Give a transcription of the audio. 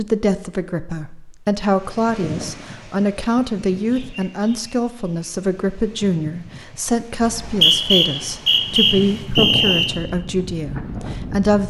the death of Agrippa, and how Claudius, on account of the youth and unskillfulness of Agrippa Jr., sent Cuspius Fadus to be procurator of Judea, and of